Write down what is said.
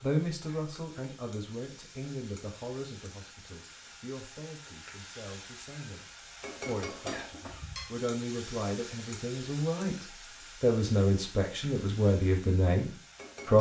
Though Mr. Russell and others wrote to England of the horrors of the hospitals, the authorities themselves were silent, or if possible, would only reply that everything was all right. There was no inspection that was worthy of the name.